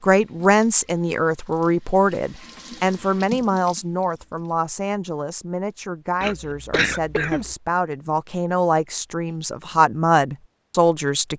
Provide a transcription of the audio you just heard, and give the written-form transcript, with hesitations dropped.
Great rents in the earth were reported, and for many miles north from Los Angeles, miniature geysers are said to have spouted volcano-like streams of hot mud. Soldiers to